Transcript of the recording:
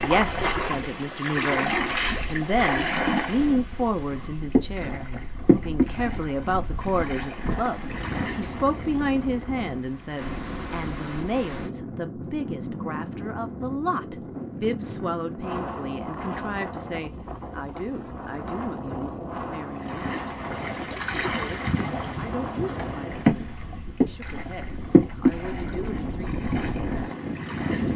"Yes," assented Mr. Newberry, and then, leaning forwards in his chair and looking carefully about the corridors of the club, he spoke behind his hand and said, "And the mayor's the biggest grafter of the lot." Bibbs swallowed painfully and contrived to say, I do, Mayor Henry. Why don't you supply us? He shook his head. I wouldn't do it in 3 minutes.